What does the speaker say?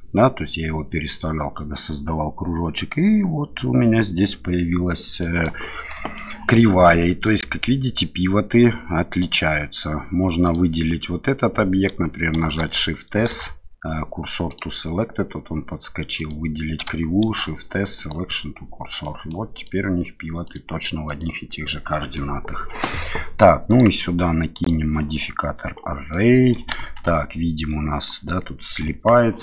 Да, то есть я его переставлял, когда создавал кружочек. И вот у меня здесь появилась кривая. И то есть, как видите, пивоты отличаются. Можно выделить вот этот объект, например, нажать Shift-S, курсор to selected, вот он подскочил, выделить кривую, Shift-S, selection to cursor. И вот теперь у них пивоты точно в одних и тех же координатах. Так, ну и сюда накинем модификатор array. Так, видим у нас, да, тут слипается.